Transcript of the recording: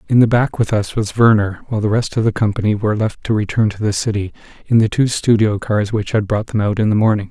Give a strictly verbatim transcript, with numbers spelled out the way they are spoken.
In the back with us was Werner, while the rest of the company were left to return to the city in the two studio cars which had brought them out in the morning.